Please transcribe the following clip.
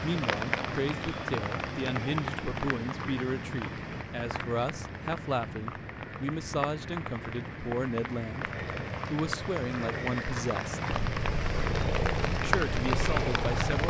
Meanwhile, crazed with terror, the unhinged Papuans beat a retreat, as for us, half laughing, we massaged and comforted poor Ned Land, who was swearing like one possessed, sure to be assaulted by several